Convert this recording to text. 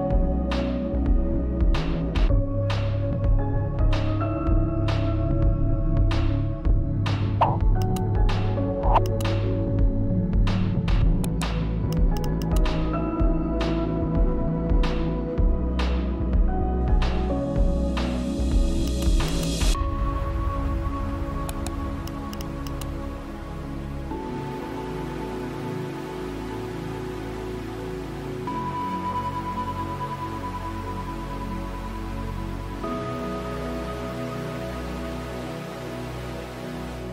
(no speech)